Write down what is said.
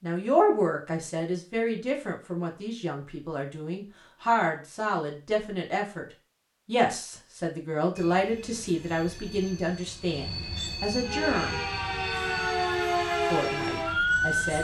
Now your work, I said, is very different from what these young people are doing. Hard, solid, definite effort. Yes, said the girl, delighted to see that I was beginning to understand. As a germ. Fortnight, I said.